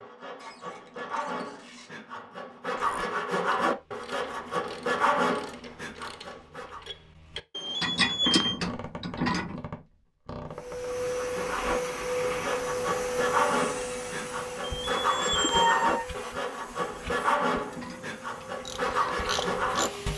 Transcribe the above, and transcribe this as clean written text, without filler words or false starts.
(no speech)